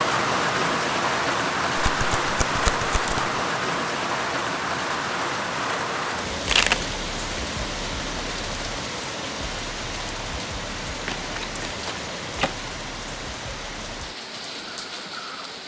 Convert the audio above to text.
(no speech)